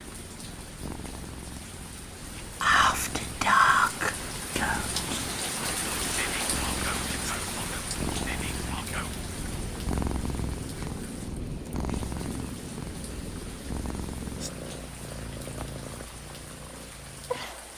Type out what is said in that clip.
After Dark Ghost.